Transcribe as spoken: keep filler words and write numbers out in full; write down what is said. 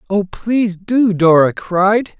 "Oh, please do," Dora cried.